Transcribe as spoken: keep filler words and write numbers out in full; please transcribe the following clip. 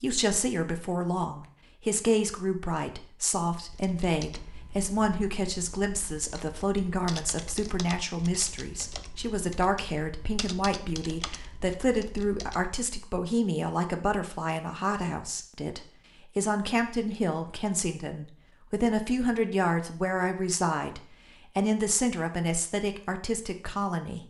You shall see her before long." His gaze grew bright, soft, and vague, as one who catches glimpses of the floating garments of supernatural mysteries. She was a dark-haired, pink-and-white beauty that flitted through artistic Bohemia like a butterfly in a hothouse did. Is on Campden Hill, Kensington, within a few hundred yards of where I reside, and in the center of an aesthetic artistic colony.